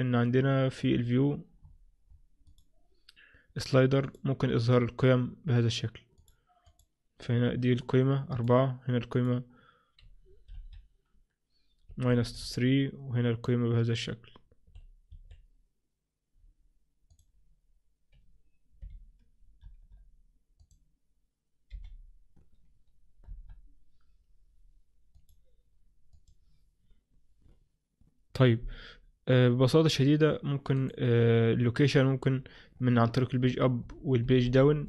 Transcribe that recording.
ان عندنا في الفيو سلايدر ممكن اظهار القيم بهذا الشكل. فهنا دي القيمة 4، هنا القيمة -3، وهنا القيمة بهذا الشكل. طيب ببساطة شديدة ممكن اللوكيشن ممكن من عن طريق البيج اب والبيج داون